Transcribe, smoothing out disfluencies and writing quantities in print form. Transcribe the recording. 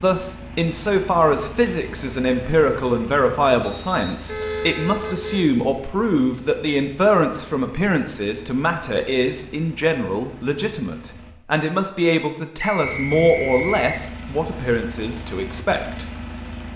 Thus, insofar as physics is an empirical and verifiable science, it must assume or prove that the inference from appearances to matter is, in general, legitimate, and it must be able to tell us more or less what appearances to expect.